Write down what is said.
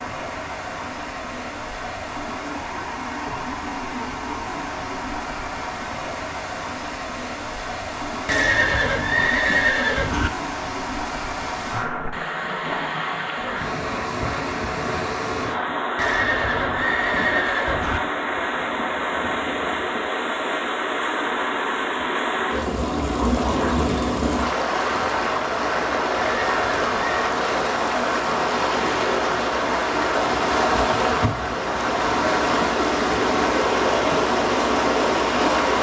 (no speech)